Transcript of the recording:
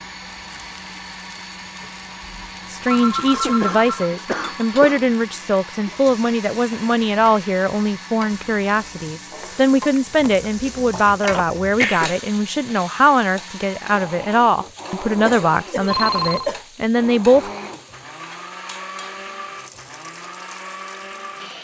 Strange Eastern devices, embroidered in rich silks and full of money that wasn't money at all here, only foreign curiosities. Then we couldn't spend it, and people would bother about where we got it, and we shouldn't know how on earth to get it out of it at all. And put another box on the top of it, and then they both